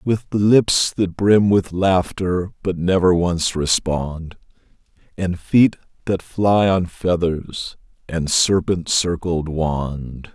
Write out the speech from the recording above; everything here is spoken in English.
with lips that brim with laughter but never once respond, and feet that fly on feathers and serpent-circled wand.